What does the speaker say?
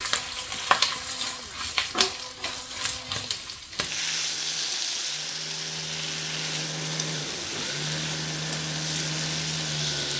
(no speech)